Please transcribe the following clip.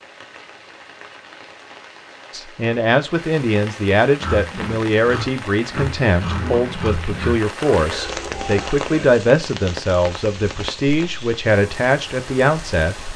And as with Indians, the adage that familiarity breeds contempt holds with peculiar force. They quickly divested themselves of the prestige which had attached at the outset